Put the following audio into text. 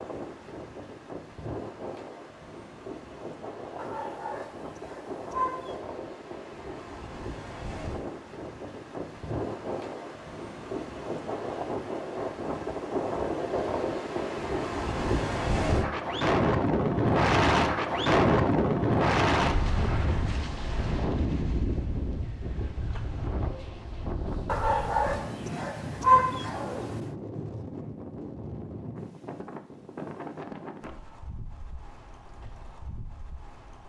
(no speech)